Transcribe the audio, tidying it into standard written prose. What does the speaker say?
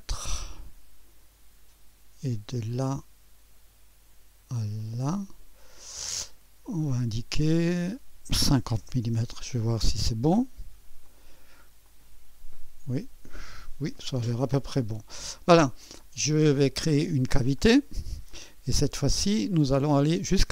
Et de là à là, on va indiquer 50 mm. Je vais voir si c'est bon. Oui, ça a l'air à peu près bon. Voilà, je vais créer une cavité. Et cette fois-ci, nous allons aller jusqu'à